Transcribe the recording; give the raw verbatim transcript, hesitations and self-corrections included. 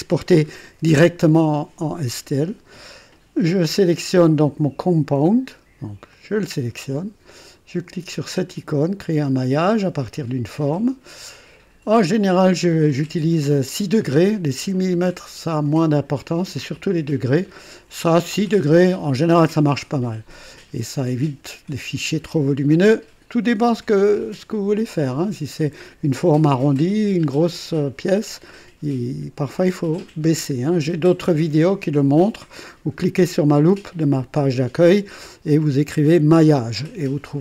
exporter directement en S T L. Je sélectionne donc mon compound, donc je le sélectionne, je clique sur cette icône, créer un maillage à partir d'une forme. En général, j'utilise six degrés, les six millimètres, ça a moins d'importance, c'est surtout les degrés. Ça, six degrés, en général, ça marche pas mal. Et ça évite des fichiers trop volumineux. Tout dépend ce que, ce que vous voulez faire, hein. Si c'est une forme arrondie, une grosse pièce, et parfois il faut baisser, hein. J'ai d'autres vidéos qui le montrent. Vous cliquez sur ma loupe de ma page d'accueil et vous écrivez maillage et vous trouvez